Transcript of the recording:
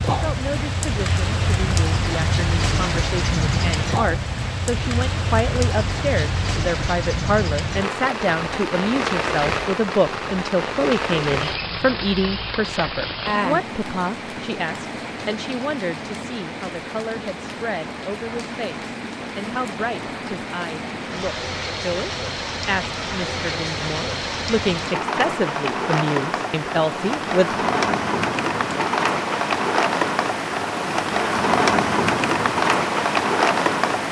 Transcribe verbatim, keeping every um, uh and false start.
felt no disposition to resume the afternoon conversation with Aunt Art, so she went quietly upstairs to their private parlor and sat down to amuse herself with a book until Chloe came in from eating her supper. Ah. "What, Papa?" she asked, and she wondered to see how the color had spread over his face and how bright his eyes looked. "Delicious?" asked Mister Dinsmore, looking excessively amused. And Elsie, with